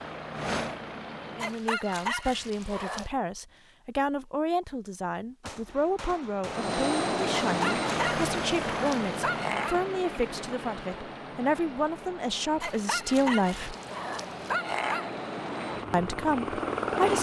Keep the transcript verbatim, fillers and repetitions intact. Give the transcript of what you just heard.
In the new gown, specially imported from Paris, a gown of oriental design, with row upon row of brilliantly shiny, crescent-shaped ornaments firmly affixed to the front of it, and every one of them as sharp as a steel knife. Time to come.